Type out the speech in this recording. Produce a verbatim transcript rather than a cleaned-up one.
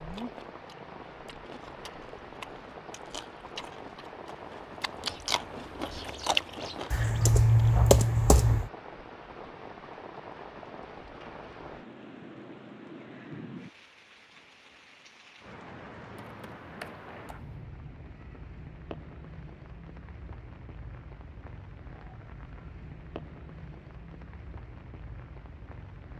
(no speech)